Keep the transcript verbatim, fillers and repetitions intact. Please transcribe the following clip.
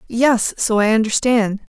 Yes, so I understand.